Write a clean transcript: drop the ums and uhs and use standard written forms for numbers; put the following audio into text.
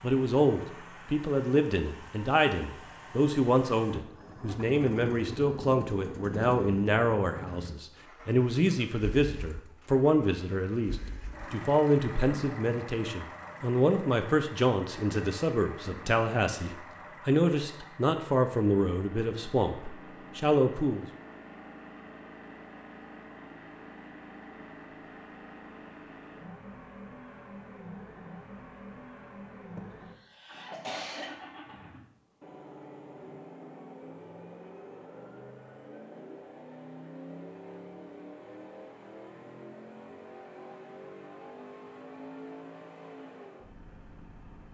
But it was old. People had lived in it and died in it. Those who once owned it, whose name and memory still clung to it, were now in narrower houses, and it was easy for the visitor, for one visitor at least, to fall into pensive meditation. On one of my first jaunts into the suburbs of Tallahassee, I noticed not far from the road a bit of swamp, shallow pools.